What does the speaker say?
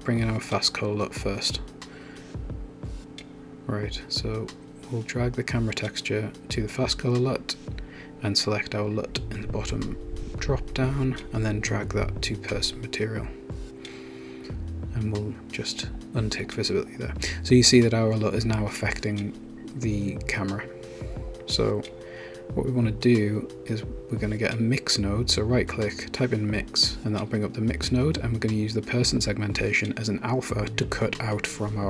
bring in our fast coal up first. Right, so we'll drag the camera texture to the fast color LUT and select our LUT in the bottom drop down, and then drag that to person material. And we'll just untick visibility there. So you see that our LUT is now affecting the camera. So what we want to do is we're going to get a mix node, so right click, type in mix, and that'll bring up the mix node, and we're going to use the person segmentation as an alpha to cut out from our